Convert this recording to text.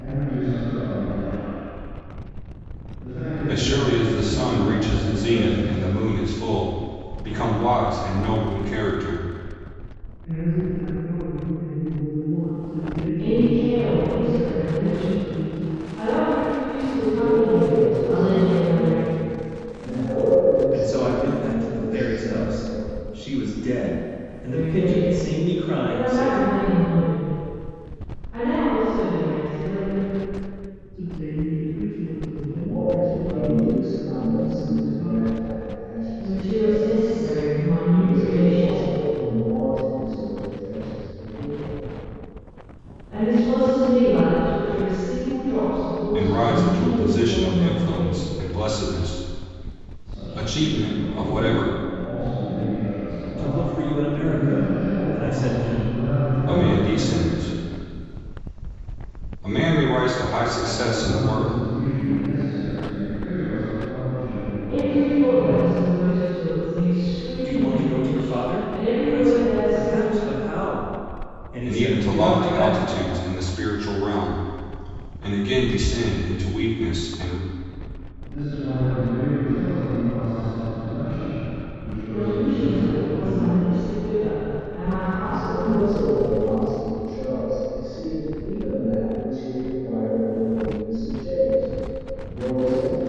As surely as the sun reaches the zenith and the moon is full, become wise and noble in character. And so I went back to the fairy's house. She was dead, and the pigeons seeing me crying said, and rise into a position of influence and blessedness, achievement of whatever. I look for you in America, and I said to him, a man descends. A man may rise to high success in the world. Do you want to go to your father? And I said, perhaps, but how? And even to lofty altitudes in the spiritual realm, and again descend into weakness and